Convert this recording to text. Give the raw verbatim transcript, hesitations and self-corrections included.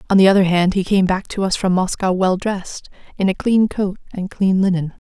On the other hand, he came back to us from Moscow well-dressed, in a clean coat and clean linen.